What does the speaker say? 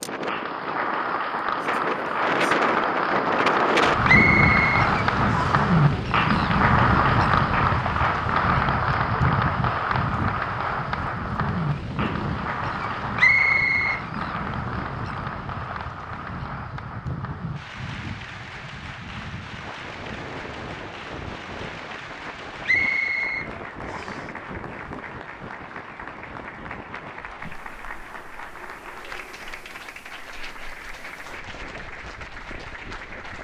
(no speech)